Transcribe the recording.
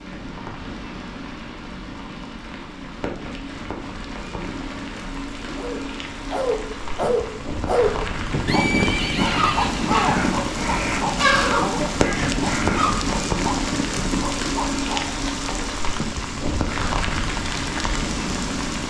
(no speech)